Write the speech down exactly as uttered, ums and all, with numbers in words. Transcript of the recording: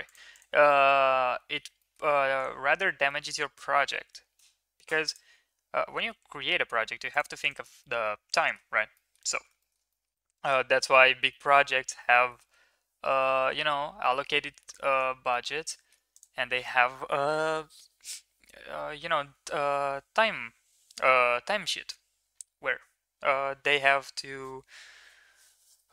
uh, it uh, rather damages your project, because uh, when you create a project, you have to think of the time, right? So uh, that's why big projects have uh, you know, allocated uh, budgets, and they have uh, uh, you know uh, time uh, time sheet where uh, they have to